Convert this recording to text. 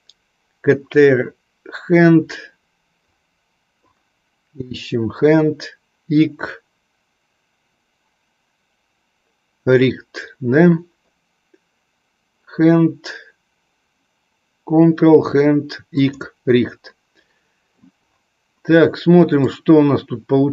ktr hand, ищем hand, ik, richtne, hand, Ctrl, hand, ik, richt. Так, смотрим, что у нас тут получилось.